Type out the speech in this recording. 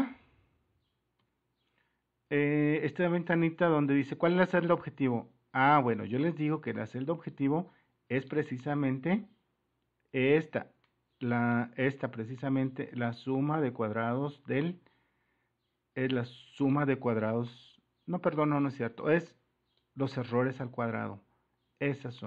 esta ventanita donde dice ¿cuál es la celda objetivo? Bueno, yo les digo que la celda objetivo es precisamente esta precisamente la suma de cuadrados es la suma de cuadrados, no es cierto, es los errores al cuadrado, esas son.